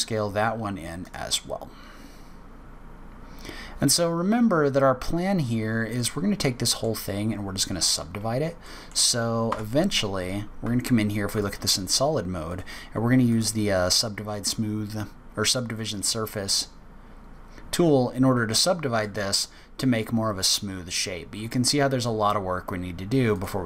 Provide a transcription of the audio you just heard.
scale that one in as well. And so remember that our plan here is we're going to take this whole thing and we're just going to subdivide it. So eventually we're going to come in here, if we look at this in solid mode, and we're going to use the subdivide smooth or subdivision surface tool in order to subdivide this to make more of a smooth shape. But you can see how there's a lot of work we need to do before